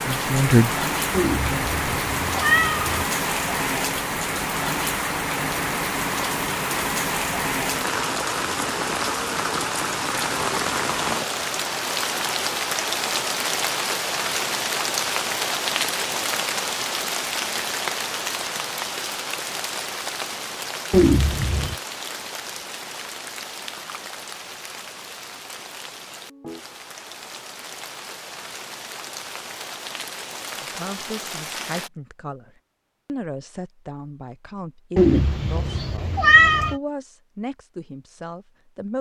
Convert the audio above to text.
200. Countess with heightened color. The general sat down by Count Ilya Rostov, who was, next to himself, the most